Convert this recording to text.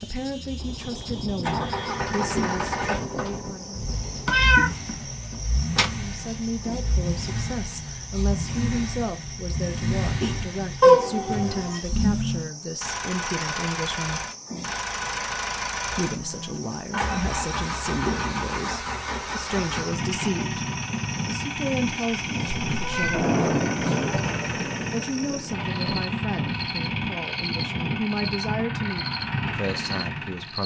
Apparently he trusted no one. This is suddenly doubtful of success, unless he himself was there to watch, direct, and superintend the capture of this impudent Englishman. Reuben is such a liar and has such insinuating ways. The stranger was deceived. The citoyen tells me, that you know something of my friend, the tall Englishman, whom I desire to meet. The first time he was